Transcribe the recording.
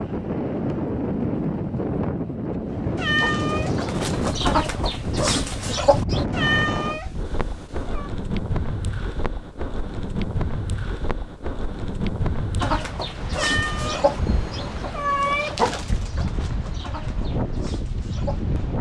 (no speech)